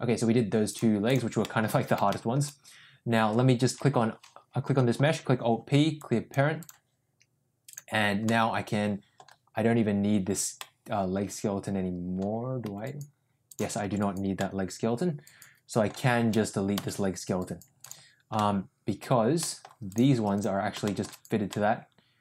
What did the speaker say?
Okay, so we did those 2 legs, which were kind of like the hardest ones. Now let me just click on this mesh, click Alt-P, clear parent, and now I don't even need this leg skeleton anymore, do I? Yes, I do not need that leg skeleton. So I can just delete this leg skeleton because these ones are actually just fitted to that.